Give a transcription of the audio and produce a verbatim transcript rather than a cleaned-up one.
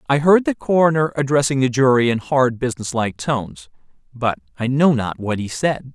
I heard the coroner addressing the jury in hard businesslike tones, but I know not what he said.